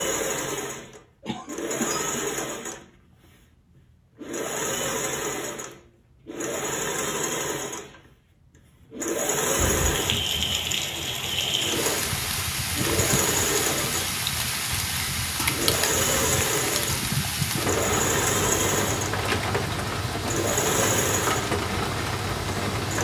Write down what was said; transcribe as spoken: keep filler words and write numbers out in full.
(no speech)